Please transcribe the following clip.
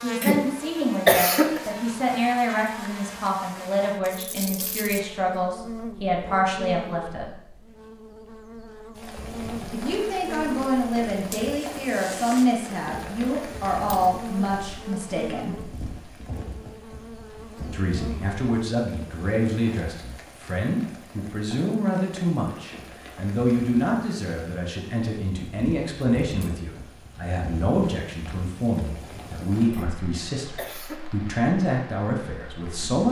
He was then proceeding with it, that he sat nearly erected in his coffin, the lid of which, in his furious struggles, he had partially uplifted. If you think I'm going to live in daily fear of some mishap, you are all much mistaken. Reasoning, after which Zebedee gravely addressed him. Friend, you presume rather too much, and though you do not deserve that I should enter into any explanation with you, I have no objection to inform you that we are 3 sisters who transact our affairs with so much